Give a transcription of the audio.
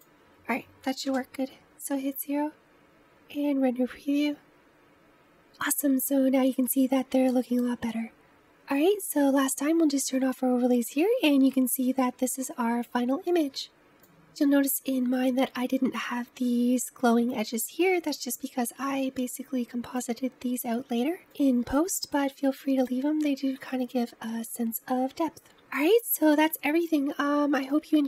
Alright, that should work good. So hit 0 and render preview. Awesome, so now you can see that they're looking a lot better. Alright, so last time we'll just turn off our overlays here and you can see that this is our final image. You'll notice in mine that I didn't have these glowing edges here. That's just because I basically composited these out later in post, but feel free to leave them. They do kind of give a sense of depth. Alright, so that's everything. I hope you enjoyed